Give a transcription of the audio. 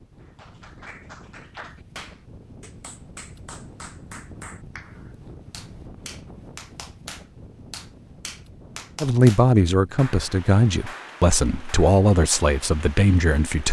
Heavenly bodies are a compass to guide you. Lesson to all other slaves of the danger and futility.